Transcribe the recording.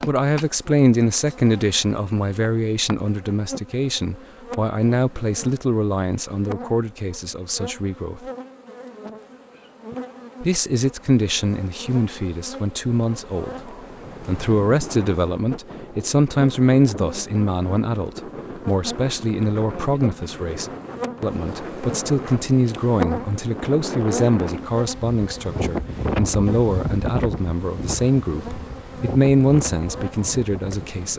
But I have explained in a second edition of my Variation under Domestication why I now place little reliance on the recorded cases of such regrowth. This is its condition in the human fetus when 2 months old, and through arrested development it sometimes remains thus in man when adult, more especially in the lower prognathous race development, but still continues growing until it closely resembles a corresponding structure in some lower and adult member of the same group. It may in one sense be considered as a case